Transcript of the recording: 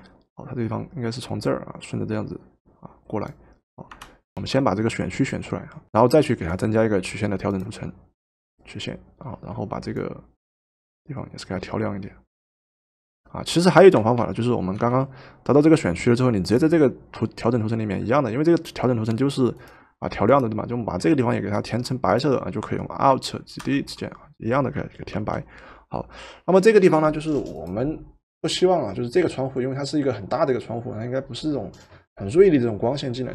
哦，它对方应该是从这儿啊，顺着这样子啊过来啊。我们先把这个选区选出来啊，然后再去给它增加一个曲线的调整图层曲线啊，然后把这个地方也是给它调亮一点啊。其实还有一种方法呢，就是我们刚刚得到这个选区了之后，你直接在这个调整图层里面一样的，因为这个调整图层就是啊调亮的对吧？就把这个地方也给它填成白色的啊，就可以用 Alt 及 Delete 键啊，一样的给填白。好，那么这个地方呢，就是我们不希望啊，就是这个窗户，因为它是一个很大的一个窗户，它应该不是这种很锐利的这种光线进来。